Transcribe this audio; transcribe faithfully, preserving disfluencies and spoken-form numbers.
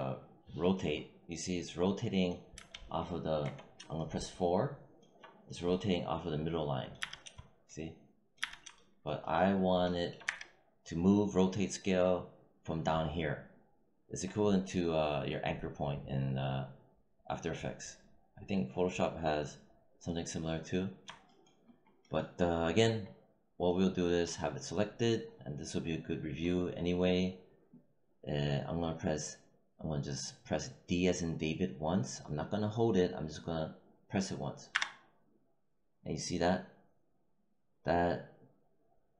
uh, rotate. You see it's rotating off of the, I'm gonna press four, it's rotating off of the middle line, see? But I want it to move rotate scale from down here. It's equivalent to uh, your anchor point in uh, After Effects. I think Photoshop has something similar too. But uh, again, what we'll do is have it selected, and this will be a good review anyway. Uh, I'm gonna press, I'm gonna just press D as in David once. I'm not gonna hold it, I'm just gonna press it once. And you see that? That